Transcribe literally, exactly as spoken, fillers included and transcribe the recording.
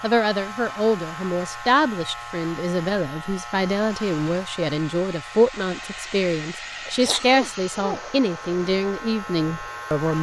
However, her older, her more established friend Isabella, of whose fidelity and worth she had enjoyed a fortnight's experience, she scarcely saw anything during the evening.